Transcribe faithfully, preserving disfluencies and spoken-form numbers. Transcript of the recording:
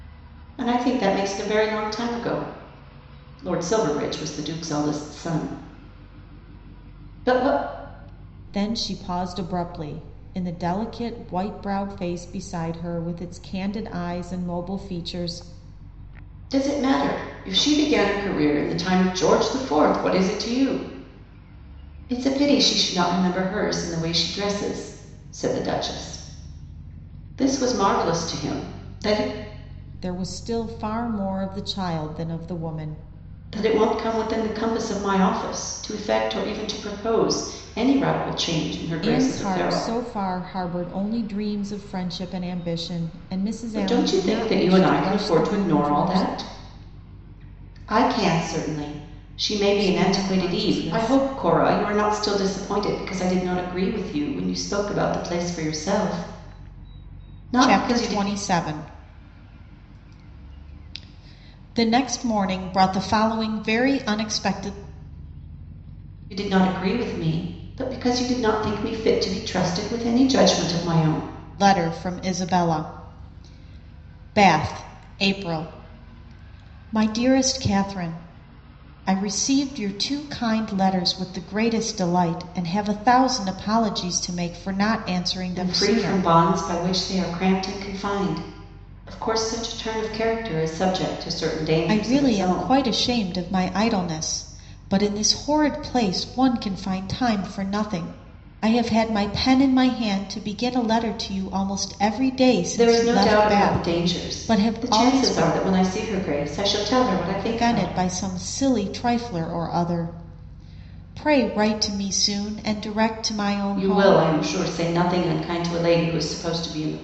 And I think that makes it a very long time ago. Lord Silverbridge was the Duke's eldest son. But what? Then she paused abruptly, in the delicate, white-browed face beside her with its candid eyes and mobile features. Does it matter? If she began a career in the time of George the Fourth, what is it to you? It's a pity she should not remember hers in the way she dresses, said the Duchess. This was marvelous to him, that it... There was still far more of the child than of the woman. That it won't come within the compass of my office to effect or even to propose any radical change in her Grace's apparel. Anne's heart so far harbored only dreams of friendship and ambition, and Missus Allen... But don't you think that you and I can afford to ignore all that? I can, certainly. She may be an antiquated Eve. I hope, Cora, you are not still disappointed because I did not agree with you when you spoke about the place for yourself. Not Chapter twenty-seven. The next morning brought the following very unexpected... You did not agree with me, but because you did not think me fit to be trusted with any judgment of my own. Letter from Isabella. Bath, April. My dearest Catherine, I received your two kind letters with the greatest delight, and have a thousand apologies to make for not answering them sooner. And free from bonds by which they are cramped and confined. Of course, such a turn of character is subject to certain dangers. I really am quite ashamed of my idleness, but in this horrid place one can find time for nothing. I have had my pen in my hand to begin a letter to you almost every day since you left Bath. There is no doubt about the dangers. But have the chances are that when I see her Grace, I shall tell her what I think of her. By some silly trifler or other. Pray write to me soon, and direct to my own home. You will, I am sure, say nothing unkind to a lady who is supposed to be in the